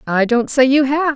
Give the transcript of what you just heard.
I don't say you have.